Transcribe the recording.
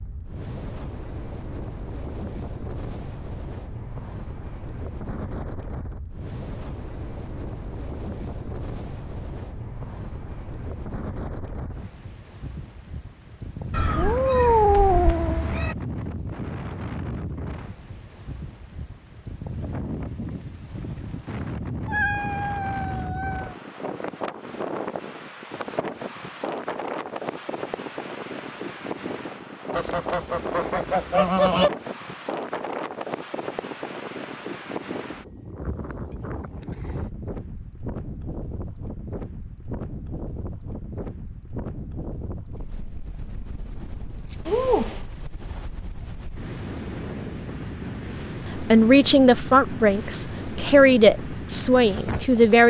And reaching the front brakes carried it swaying to the very